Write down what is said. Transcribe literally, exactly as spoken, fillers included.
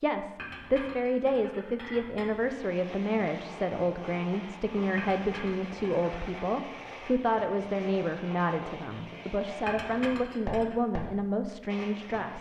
Yes, this very day is the fiftieth anniversary of the marriage, said Old Granny, sticking her head between the two old people, who thought it was their neighbor who nodded to them. The bush sat a friendly-looking old woman in a most strange dress,